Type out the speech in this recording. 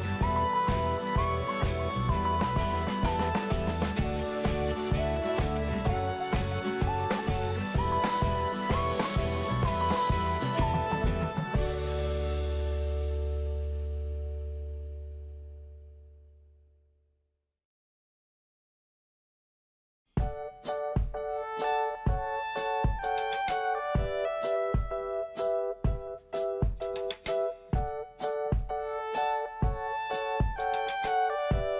(no speech)